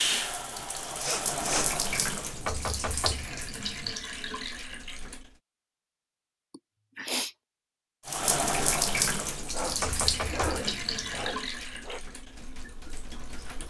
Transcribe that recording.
(no speech)